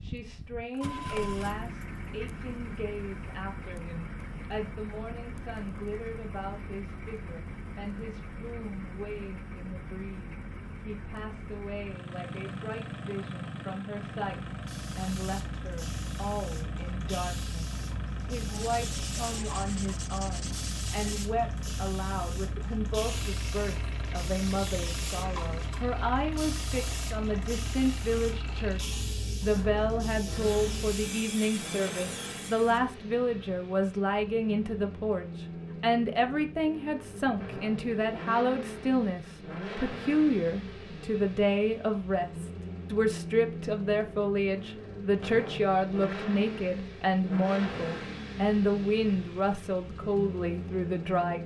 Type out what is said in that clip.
She strained a last aching gaze after him, as the morning sun glittered about his figure and his plume waved in the breeze. He passed away like a bright vision from her sight and left her all in darkness. His wife hung on his arm and wept aloud with the convulsive burst of a mother's sorrow. Her eye was fixed on the distant village church. The bell had tolled for the evening service. The last villager was lagging into the porch, and everything had sunk into that hallowed stillness peculiar to the day of rest. Were stripped of their foliage, the churchyard looked naked and mournful, and the wind rustled coldly through the dry